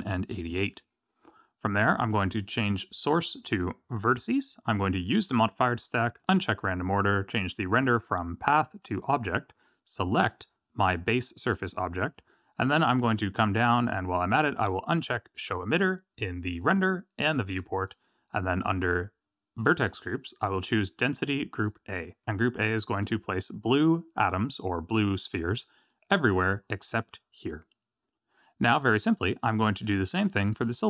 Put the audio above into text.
and 88. From there, I'm going to change source to vertices. I'm going to use the modifier to stack, uncheck random order, change the render from path to object, select my base surface object, and then I'm going to come down, and while I'm at it, I will uncheck show emitter in the render and the viewport, and then under vertex groups, I will choose density group A, and group A is going to place blue atoms or blue spheres everywhere except here. Now, very simply, I'm going to do the same thing for the silver.